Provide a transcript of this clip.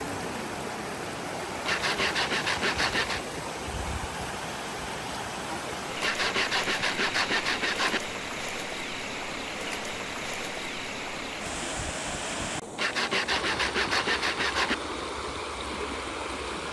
(no speech)